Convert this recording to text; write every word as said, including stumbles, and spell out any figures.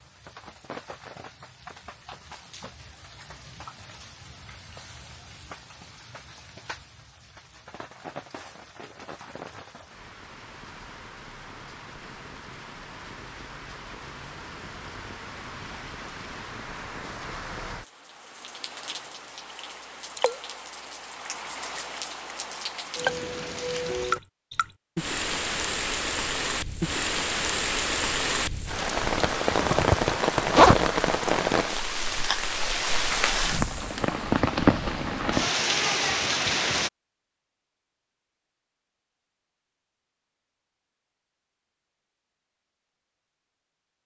(no speech)